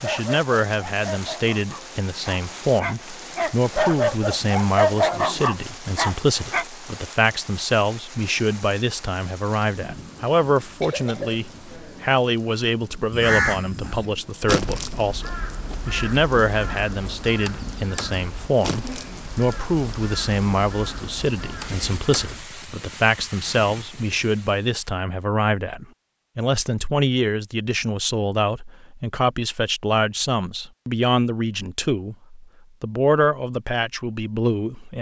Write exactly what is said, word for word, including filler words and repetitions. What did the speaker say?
We should never have had them stated in the same form, nor proved with the same marvellous lucidity and simplicity, but the facts themselves we should by this time have arrived at. However, fortunately, Halley was able to prevail upon him to publish the third book also. We should never have had them stated in the same form, nor proved with the same marvellous lucidity and simplicity, but the facts themselves we should by this time have arrived at. In less than twenty years the edition was sold out, and copies fetched large sums. Beyond the region, too, the border of the patch will be blue, and